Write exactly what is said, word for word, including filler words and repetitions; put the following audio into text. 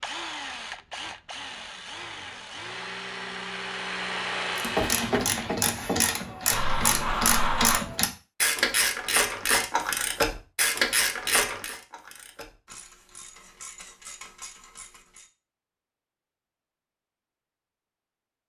(no speech)